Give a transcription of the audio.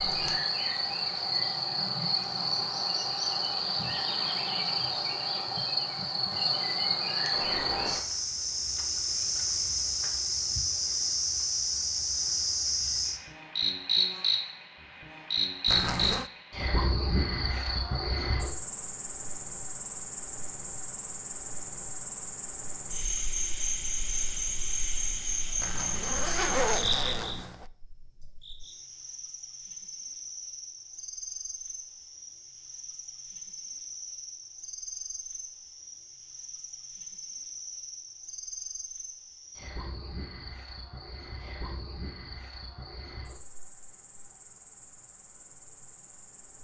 (no speech)